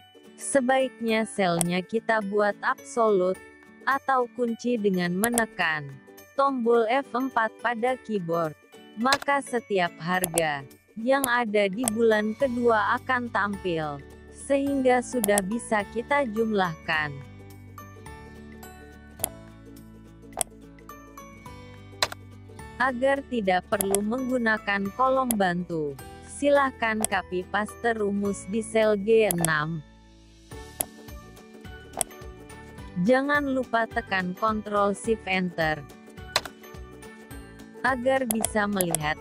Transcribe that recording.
Sebaiknya selnya kita buat absolut atau kunci dengan menekan tombol F4 pada keyboard. Maka setiap harga yang ada di bulan kedua akan tampil, sehingga sudah bisa kita jumlahkan. Agar tidak perlu menggunakan kolom bantu, silahkan copy paste rumus di sel G6. Jangan lupa tekan Ctrl Shift Enter agar bisa melihat